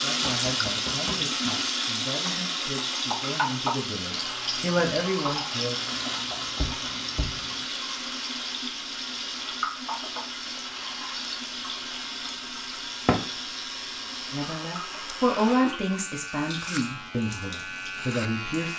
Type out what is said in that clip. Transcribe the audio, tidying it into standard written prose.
Papa had a positive attitude that encouraged kids to join into the village. He let everyone feel Nevertheless, for oral things stand clean, faithful, so that he gives